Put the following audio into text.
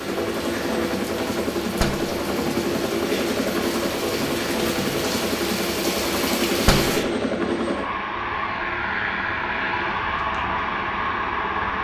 (no speech)